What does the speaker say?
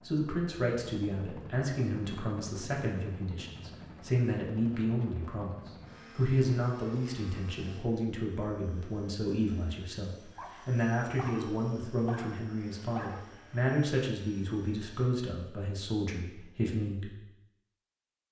So the prince writes to the abbot, asking him to promise the second of your conditions, saying that it need be only a promise. For he has not the least intention of holding to a bargain with one so evil as yourself, and that after he has won the throne from Henry his father, matters such as these will be disposed of by his soldiery, if need.